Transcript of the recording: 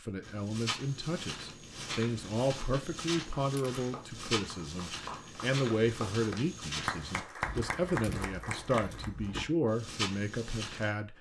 for the elements and touches. Things all perfectly ponderable to criticism, and the way for her to meet criticism was evidently at the start to be sure her makeup had had